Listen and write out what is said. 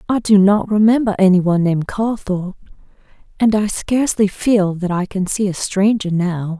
I do not remember anyone named Calthorpe, and I scarcely feel that I can see a stranger now.